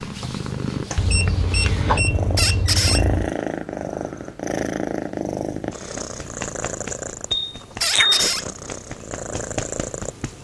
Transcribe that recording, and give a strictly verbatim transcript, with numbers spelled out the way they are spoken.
(no speech)